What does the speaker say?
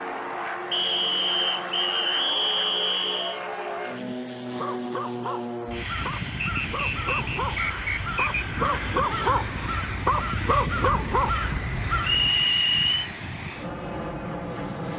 (no speech)